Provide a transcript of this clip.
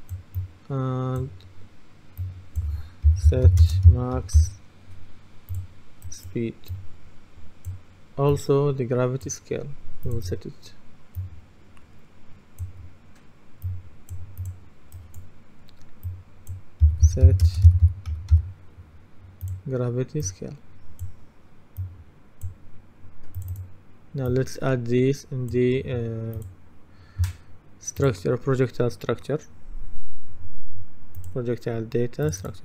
can't set max speed. Also the gravity scale, we will set it. Set gravity scale. Now let's add this in the structure, projectile structure, projectile data structure.